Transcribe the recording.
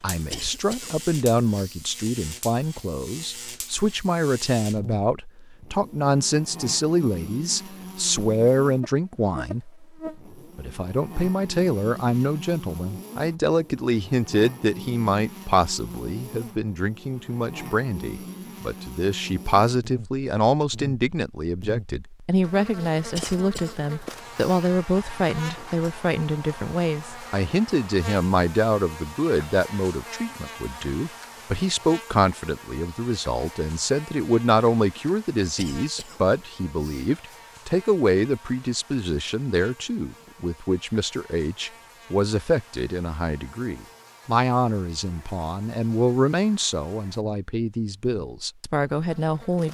I may strut up and down Market Street in fine clothes, switch my rattan about, talk nonsense to silly ladies, swear and drink wine. But if I don't pay my tailor, I'm no gentleman." I delicately hinted that he might possibly have been drinking too much brandy, but to this she positively and almost indignantly objected. And he recognized as he looked at them that while they were both frightened, they were frightened in different ways. I hinted to him my doubt of the good that mode of treatment would do, but he spoke confidently of the result and said that it would not only cure the disease, but, he believed, take away the predisposition thereto, with which Mr. H. was affected in a high degree. "My honor is in pawn, and will remain so until I pay these bills." Spargo had now wholly